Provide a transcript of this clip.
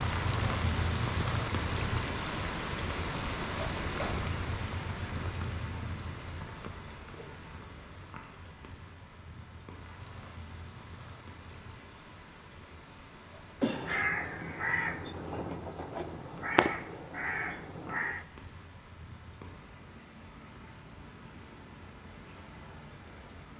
(no speech)